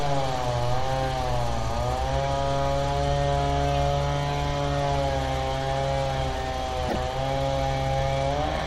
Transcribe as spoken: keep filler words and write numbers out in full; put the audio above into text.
(no speech)